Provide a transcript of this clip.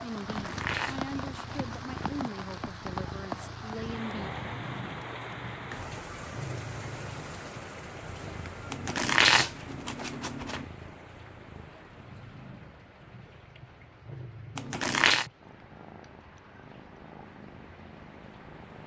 Indeed, I understood that my only hope of deliverance lay in the